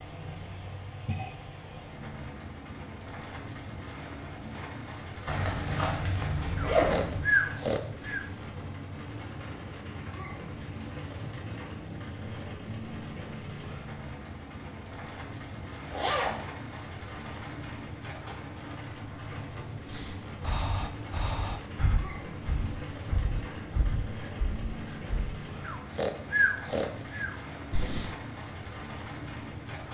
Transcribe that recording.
(no speech)